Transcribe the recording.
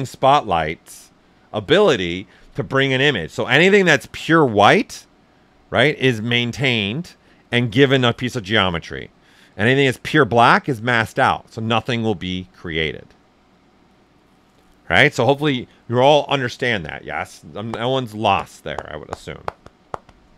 Spotlight's ability to bring an image. So anything that's pure white, right, is maintained and given a piece of geometry. Anything that's pure black is masked out, so nothing will be created. Right? So hopefully you all understand that, yes? No one's lost there, I would assume.